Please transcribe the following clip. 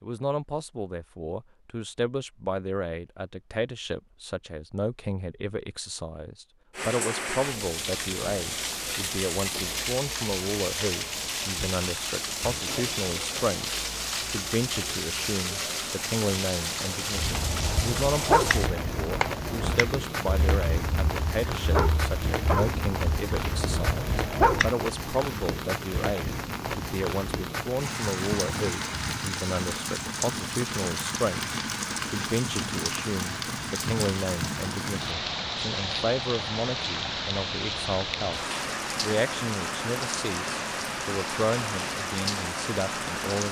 It was not impossible, therefore, to establish by their aid a dictatorship such as no king had ever exercised, but it was probable that their aid would be at once withdrawn from a ruler who, even under strict constitutional restraints, could venture to assume the kingly name and dignity. It was not impossible, therefore, to establish by their aid a dictatorship such as no king had ever exercised, but it was probable that their aid would be at once withdrawn from a ruler who, even under strict constitutional restraints, could venture to assume the kingly name and dignity. In favour of monarchy and of the exiled house, reaction which never ceased, overthrown him again and set up in all